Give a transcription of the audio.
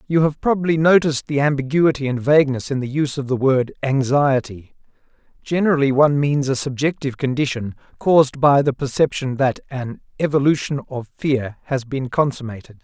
You have probably noticed the ambiguity and vagueness in the use of the word anxiety. Generally, one means a subjective condition caused by the perception that an evolution of fear has been consummated.